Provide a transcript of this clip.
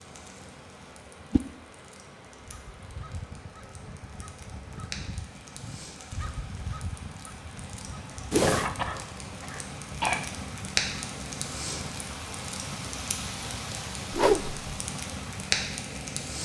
(no speech)